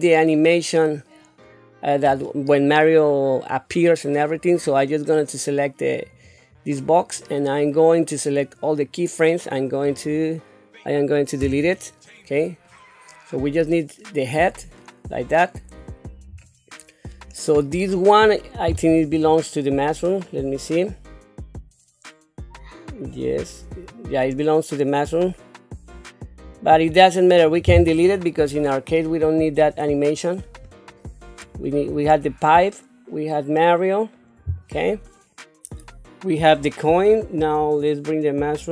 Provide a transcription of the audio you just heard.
the animation that when Mario appears and everything. So I'm just going to select this box, and I'm going to select all the keyframes. I am going to delete it. Okay, so we just need the head like that. So this one, I think it belongs to the mushroom. Let me see. Yes, yeah, it belongs to the mushroom, but it doesn't matter. We can delete it because in our case we don't need that animation. We had the pipe, we had Mario, okay, we have the coin. Now let's bring the mushroom.